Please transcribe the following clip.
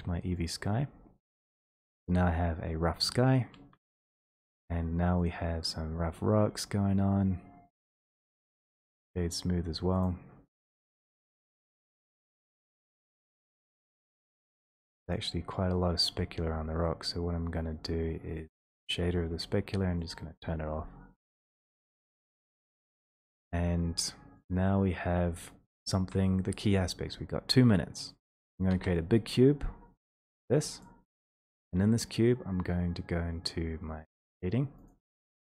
my Eevee sky. Now I have a rough sky, and now we have some rough rocks going on. Shade smooth as well. There's actually quite a lot of specular on the rocks, so what I'm going to do is shader of the specular and just going to turn it off. And now we have something, the key aspects. We've got 2 minutes. I'm going to create a big cube, this, and in this cube I'm going to go into my shading,